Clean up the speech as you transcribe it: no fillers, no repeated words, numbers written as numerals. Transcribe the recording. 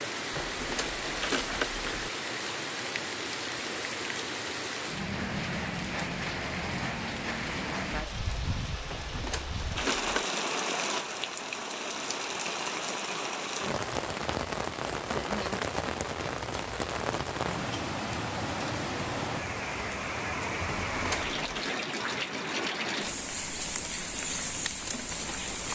Right. Mm-hmm.